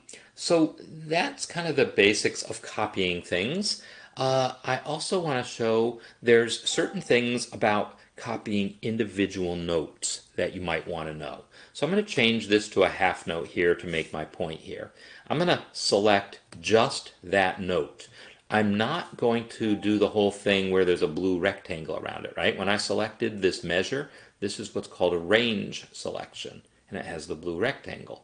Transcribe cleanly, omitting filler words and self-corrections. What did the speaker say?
So that's kind of the basics of copying things. I also want to show there's certain things about copying individual notes that you might want to know. So I'm going to change this to a half note here to make my point here. I'm going to select just that note. I'm not going to do the whole thing where there's a blue rectangle around it, right? When I selected this measure, this is what's called a range selection, and it has the blue rectangle.